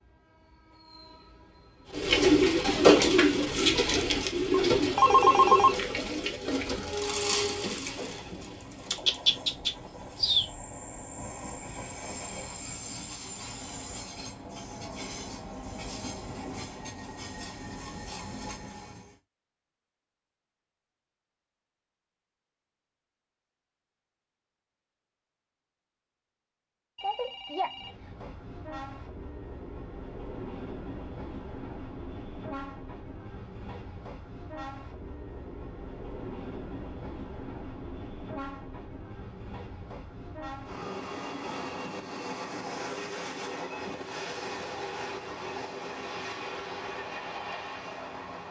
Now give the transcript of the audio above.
Yeah.